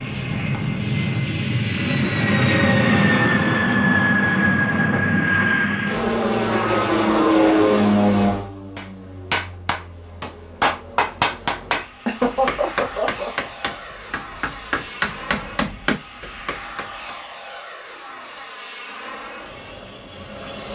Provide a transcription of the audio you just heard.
(no speech)